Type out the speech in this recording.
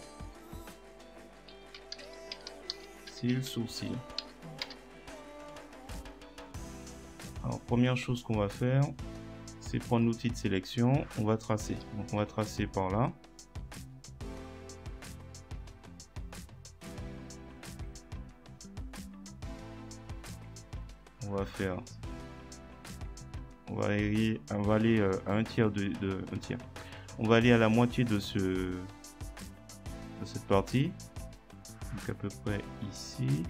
Cils, sourcils. Alors, première chose qu'on va faire, c'est prendre l'outil de sélection, on va tracer. Donc on va tracer par là. On va aller à un tiers on va aller à la moitié de cette partie, donc à peu près ici.